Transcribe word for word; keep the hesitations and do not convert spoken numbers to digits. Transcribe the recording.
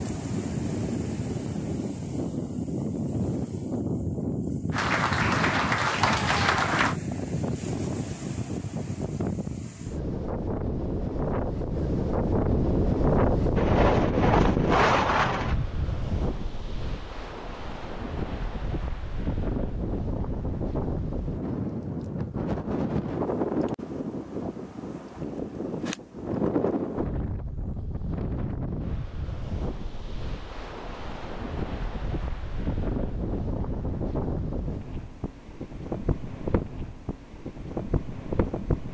(no speech)